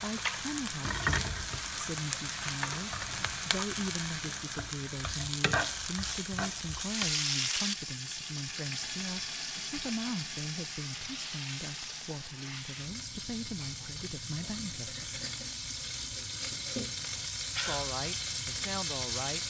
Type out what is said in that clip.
"I cannot help it," said Mrs. Conway, though even that is disagreeable to me, since the delights inquiring the confidence of my friends here, what amount they have been accustomed at quarterly intervals to pay to my credit of my banker. "It's all right. They sound all right,"